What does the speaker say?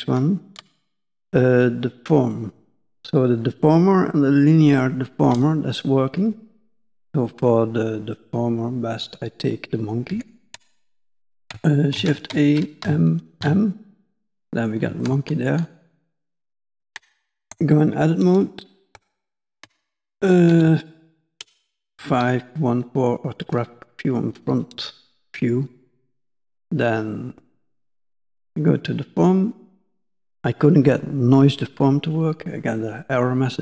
one, deform. So the deformer and the linear deformer, that's working. So for the deformer, best I take the monkey. Shift A, M, M. Then we got the monkey there. Go in edit mode. 514 orthographic view on front view. Then go to deform. I couldn't get noise deform to work. I got the error message.